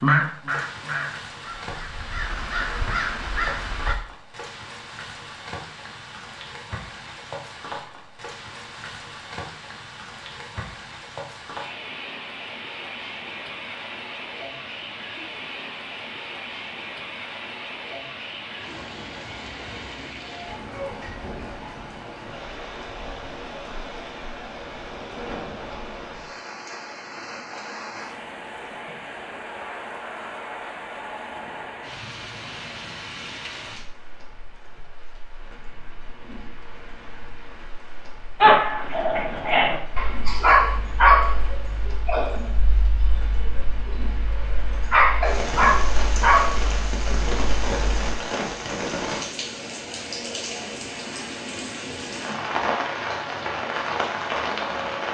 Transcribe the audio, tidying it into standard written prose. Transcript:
(no speech)